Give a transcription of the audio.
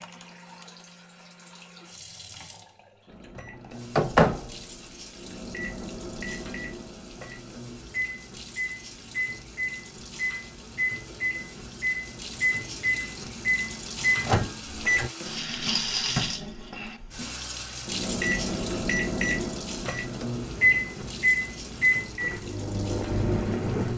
(no speech)